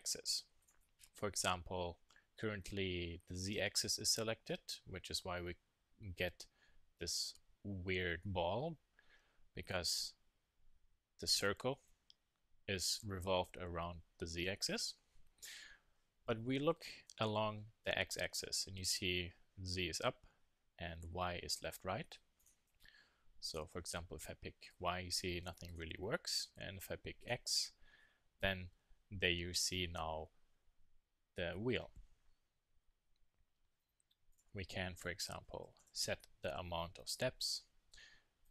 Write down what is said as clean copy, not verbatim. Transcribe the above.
axis. For example, currently the z-axis is selected, which is why we get this weird ball, because the circle is revolved around the z-axis. But we look along the x-axis and you see z is up and y is left-right. So for example, if I pick y, you see nothing really works, and if I pick x, then there you see now the wheel. We can, for example, set the amount of steps,